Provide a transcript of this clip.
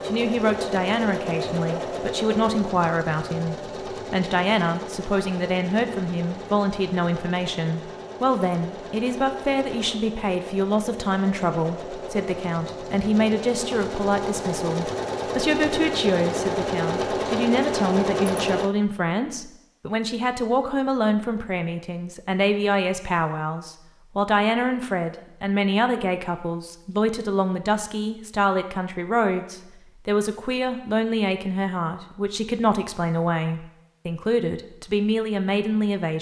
She knew he wrote to Diana occasionally, but she would not inquire about him. And Diana, supposing that Anne heard from him, volunteered no information. "Well then, it is but fair that you should be paid for your loss of time and trouble," said the Count, and he made a gesture of polite dismissal. "Monsieur Bertuccio," said the Count, "did you never tell me that you had travelled in France?" But when she had to walk home alone from prayer meetings and AVIS powwows, while Diana and Fred, and many other gay couples, loitered along the dusky, starlit country roads, there was a queer, lonely ache in her heart which she could not explain away. It concluded to be merely a maidenly evasion.